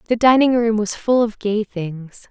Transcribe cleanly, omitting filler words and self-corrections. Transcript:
The dining room was full of gay things.